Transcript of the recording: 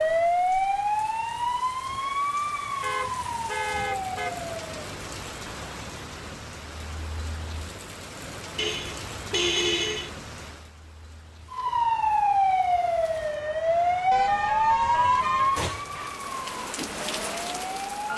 (no speech)